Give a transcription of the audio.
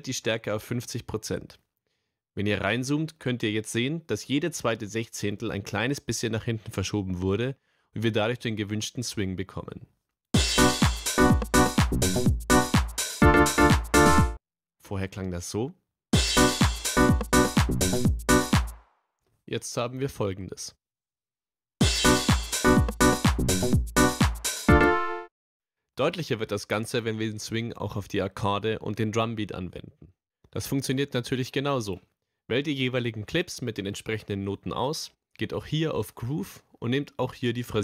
die Stärke auf 50%. Wenn ihr reinzoomt, könnt ihr jetzt sehen, dass jede zweite Sechzehntel ein kleines bisschen nach hinten verschoben wurde und wir dadurch den gewünschten Swing bekommen. Vorher klang das so. Jetzt haben wir Folgendes. Deutlicher wird das Ganze, wenn wir den Swing auch auf die Akkorde und den Drumbeat anwenden. Das funktioniert natürlich genauso. Wählt die jeweiligen Clips mit den entsprechenden Noten aus, geht auch hier auf Groove und nehmt auch hier die